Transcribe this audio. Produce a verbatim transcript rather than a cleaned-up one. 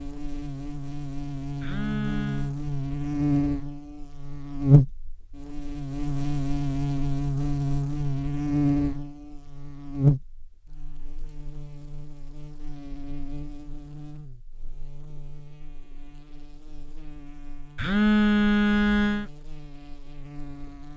(no speech)